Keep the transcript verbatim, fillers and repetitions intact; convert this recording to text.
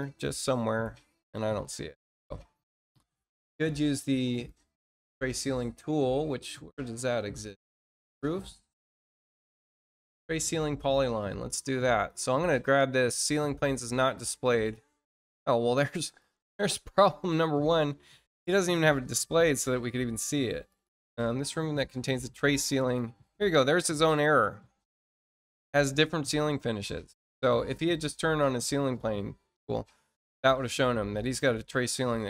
just somewhere, and I don't see it. So could use the tray ceiling tool, which where does that exist? Roofs. Tray ceiling polyline. Let's do that. So I'm going to grab this. Ceiling planes is not displayed. Oh well, there's there's problem number one. He doesn't even have it displayed so that we could even see it. Um, this room that contains a tray ceiling. Here you go. There's his own error. Has different ceiling finishes. So if he had just turned on his ceiling plane, well, that would have shown him that he's got a tray ceiling that